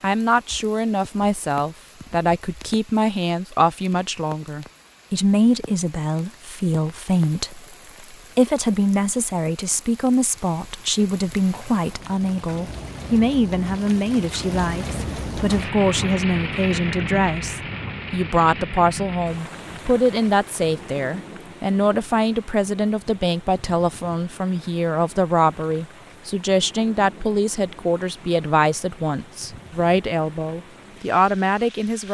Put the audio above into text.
I'm not sure enough myself that I could keep my hands off you much longer." It made Isabelle feel faint. If it had been necessary to speak on the spot, she would have been quite unable. "You may even have a maid if she likes, but of course she has no occasion to dress." "You brought the parcel home. Put it in that safe there, and notifying the president of the bank by telephone from here of the robbery, suggesting that police headquarters be advised at once." Right elbow. The automatic in his